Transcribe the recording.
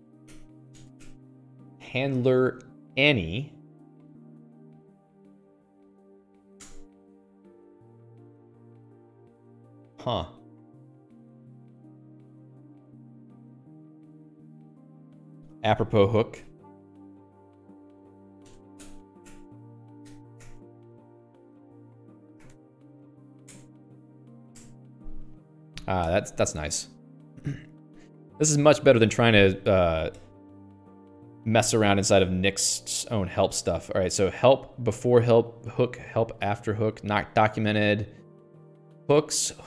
Handler Annie. Huh. Apropos hook. Ah, that's nice. This is much better than trying to mess around inside of Nick's own help stuff. All right, so help before help, hook, help after hook, not documented. Hooks,